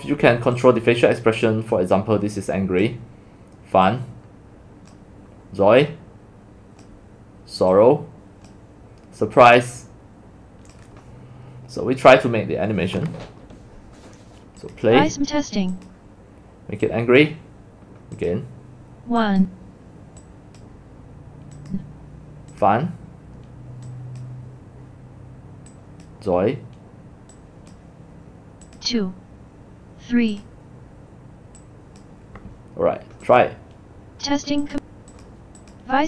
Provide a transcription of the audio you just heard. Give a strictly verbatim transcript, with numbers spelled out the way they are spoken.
You can control the facial expression. For example, this is angry, fun, joy, sorrow, surprise. So we try to make the animation. So play. Try some testing. Make it angry. Again. One. Fun. Joy. Two. Three. Alright, try it. Testing.